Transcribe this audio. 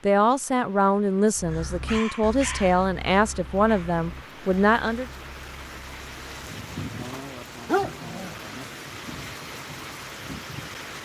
They all sat round and listened as the king told his tale and asked if one of them would not undertake.